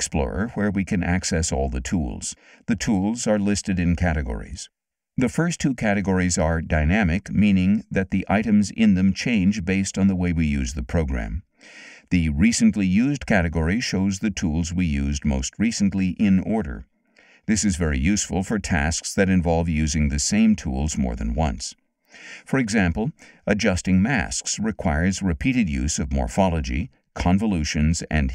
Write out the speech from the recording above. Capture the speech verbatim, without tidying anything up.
Explorer, where we can access all the tools. The tools are listed in categories. The first two categories are dynamic, meaning that the items in them change based on the way we use the program. The recently used category shows the tools we used most recently in order. This is very useful for tasks that involve using the same tools more than once. For example, adjusting masks requires repeated use of morphology, convolutions, and